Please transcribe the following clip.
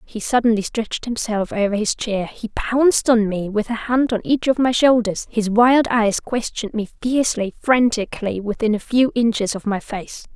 He suddenly stretched himself over his chair. He pounced on me with a hand on each of my shoulders. His wild eyes questioned me fiercely, frantically, within a few inches of my face.